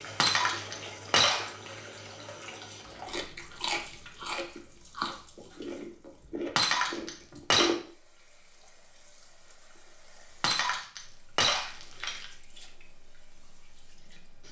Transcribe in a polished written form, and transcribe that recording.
(no speech)